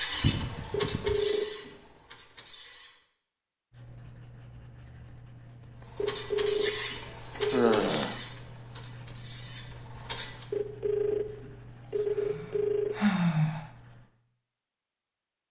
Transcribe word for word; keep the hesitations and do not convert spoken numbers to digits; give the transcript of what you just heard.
(no speech)